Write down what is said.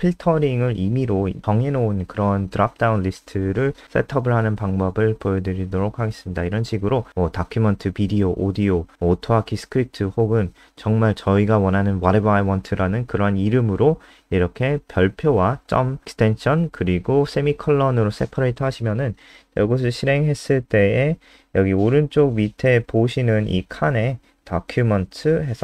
필터링을 임의로 정해놓은 그런 드랍다운 리스트를 셋업을 하는 방법을 보여드리도록 하겠습니다. 이런 식으로 다큐먼트, 비디오, 오디오, 오토하키 스크립트 혹은 정말 저희가 원하는 whatever I want라는 그런 이름으로 이렇게 별표와 점 익스텐션 그리고 세미컬런으로 세퍼레이트 하시면은 이것을 실행했을 때에 여기 오른쪽 밑에 보시는 이 칸에 다큐먼트 해서